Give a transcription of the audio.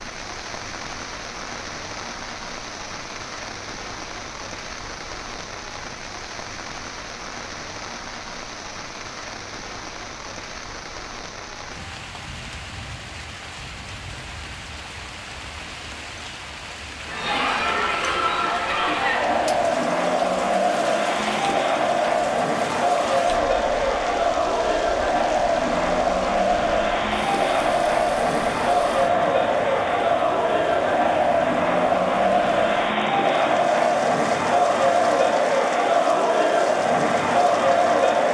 (no speech)